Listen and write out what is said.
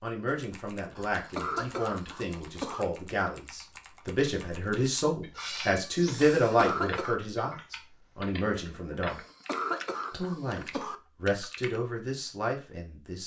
On emerging from that black and deformed thing which is called the galleys, the bishop had heard his soul, as too vivid a light would have hurt his eyes on emerging from the dark. Total light rested over this life and this